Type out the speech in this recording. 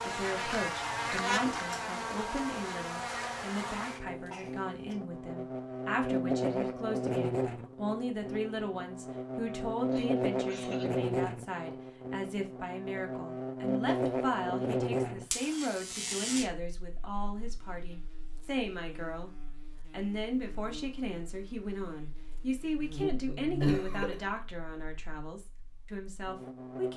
At their approach, the mountain had opened a little, and the bagpiper had gone in with them, after which it had closed again. Only the 3 little ones who told the adventures had remained outside, as if by a miracle, and left File he takes the same road to join the others with all his party. Say, my girl. And then, before she could answer, he went on. You see, we can't do anything without a doctor on our travels. To himself, we